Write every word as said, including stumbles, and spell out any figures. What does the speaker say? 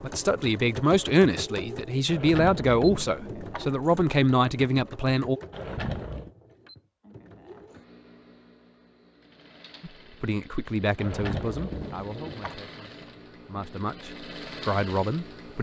But Studley begged most earnestly that he should be allowed to go also, so that Robin came nigh to giving up the plan all, putting it quickly back into his bosom. I will hold my Master Much, cried Robin.